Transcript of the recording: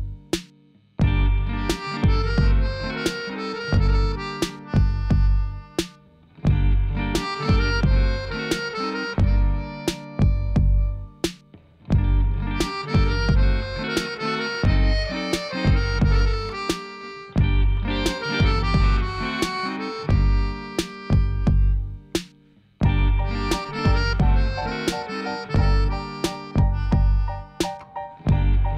(no speech)